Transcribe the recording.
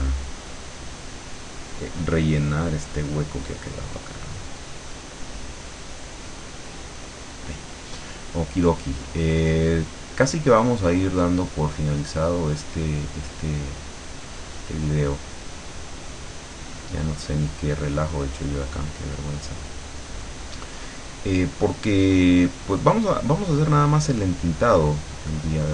rellenar este hueco que ha quedado acá. Okidoki. Casi que vamos a ir dando por finalizado este video. Ya no sé ni qué relajo he hecho yo acá, qué vergüenza. Porque pues vamos a hacer nada más el entintado el día de hoy.